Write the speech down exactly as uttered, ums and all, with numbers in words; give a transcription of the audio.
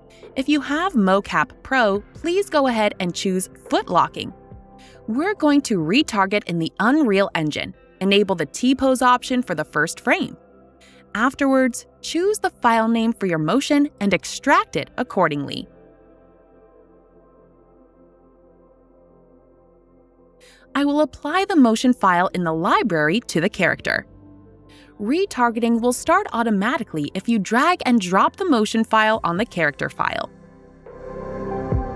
If you have Mocap Pro, please go ahead and choose Foot Locking. We're going to retarget in the Unreal Engine. Enable the T-pose option for the first frame. Afterwards, choose the file name for your motion and extract it accordingly. I will apply the motion file in the library to the character. Retargeting will start automatically if you drag and drop the motion file on the character file.